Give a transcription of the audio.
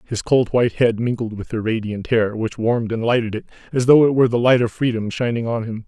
His cold white head mingled with her radiant hair, which warmed and lighted it, as though it were the light of freedom shining on him.